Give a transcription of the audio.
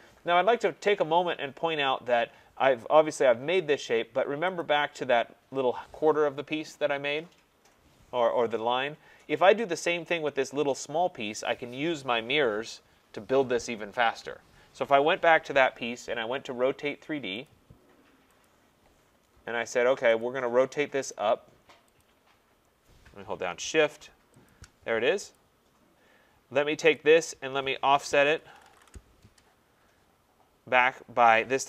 Now I'd like to take a moment and point out that I've made this shape, but remember back to that little quarter of the piece that I made, or the line. If I do the same thing with this little small piece, I can use my mirrors to build this even faster. So if I went back to that piece and I went to rotate 3D, and I said, okay, we're going to rotate this up. Let me hold down Shift. There it is. Let me take this and let me offset it back by, this